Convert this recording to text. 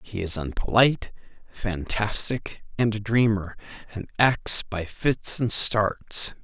He is unpolite, fantastic, and a dreamer, an X by fits and starts.